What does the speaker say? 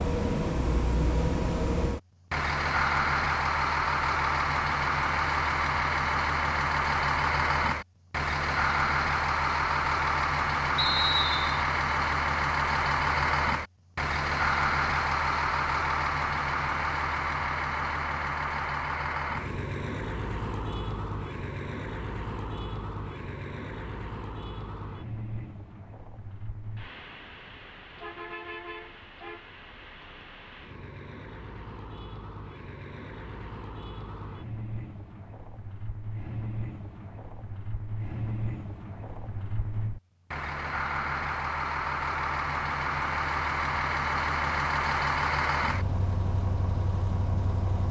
(no speech)